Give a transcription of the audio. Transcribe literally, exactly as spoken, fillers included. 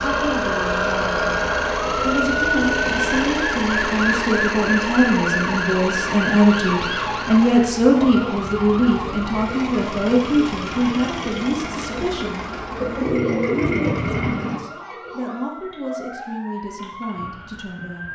It was again the same faint unmistakable antagonism in voice and attitude, and yet so deep was the relief in talking to a fellow creature who hadn't the least suspicion of anything unusual in his appearance, that Lawford was extremely disinclined to turn back.